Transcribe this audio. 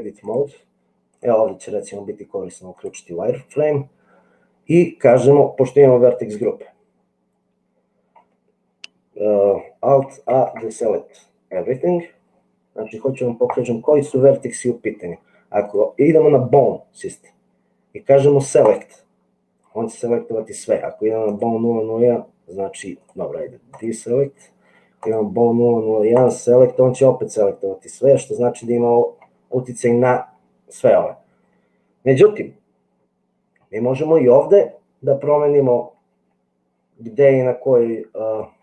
edit mode. Evo ovdje će recimo biti korisno uključiti wireframe i kažemo, pošto imamo vertex grupe, Alt-A deselect everything, znači hoćemo pokažem koji su vertexi u pitanju. Ako idemo na bone system i kažemo select, on će selektovati sve. Ako idemo na bone 001, znači, dobro, ajde, deselect, imamo bone 001, select, on će opet selektovati sve, što znači da ima uticaj na sve ove. Međutim, mi možemo i ovde da promenimo gde i na koji